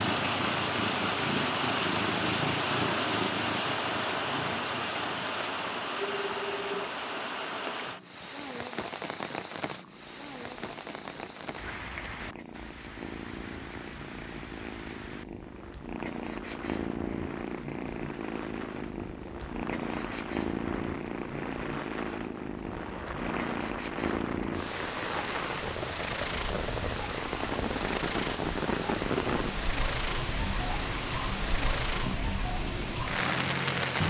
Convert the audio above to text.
(no speech)